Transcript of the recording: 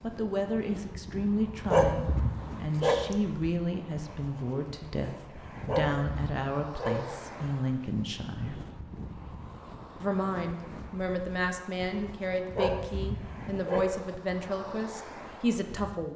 But the weather is extremely trying, and she really has been bored to death down at our place in Lincolnshire. Never mind, murmured the masked man who carried the big key in the voice of a ventriloquist. He's a tough old